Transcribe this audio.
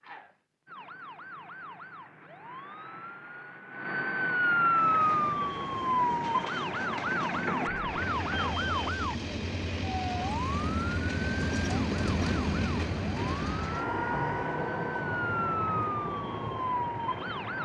(no speech)